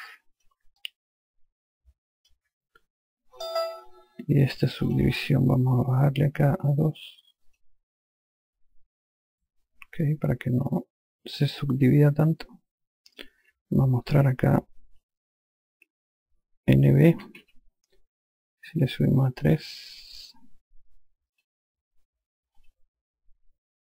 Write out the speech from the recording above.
Y esta subdivisión vamos a bajarle acá a 2. Ok, para que no se subdivida tanto. Vamos a mostrar acá NB. Si le subimos a 3.